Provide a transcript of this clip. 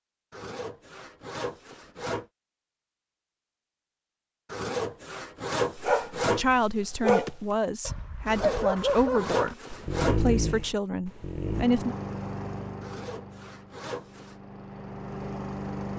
The child whose turn it was had to plunge overboard, a place for children, and if